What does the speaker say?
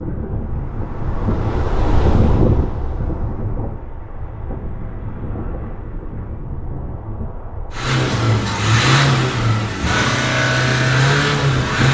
(no speech)